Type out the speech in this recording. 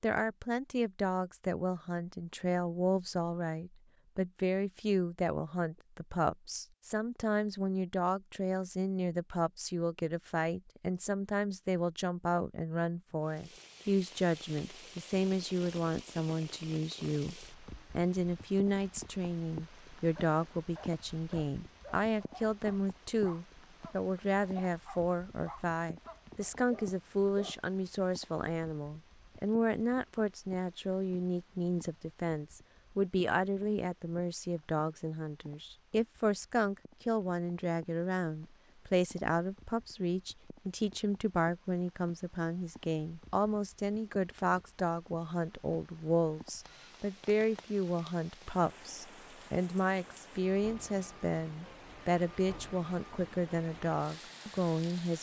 There are plenty of dogs that will hunt and trail wolves all right, but very few that will hunt the pups. Sometimes when your dog trails in near the pups you will get a fight, and sometimes they will jump out and run for it. Use judgment, the same as you would want someone to use you, and in a few nights' training your dog will be catching game. I have killed them with 2, but would rather have 4 or 5. The skunk is a foolish, unresourceful animal, and were it not for its natural, unique means of defense, would be utterly at the mercy of dogs and hunters. If for skunk, kill one and drag it around. Place it out of pup's reach and teach him to bark when he comes upon his game. Almost any good fox dog will hunt old wolves, but very few will hunt pups. And my experience has been that a bitch will hunt quicker than a dog. Going has